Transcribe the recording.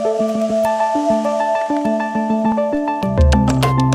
(no speech)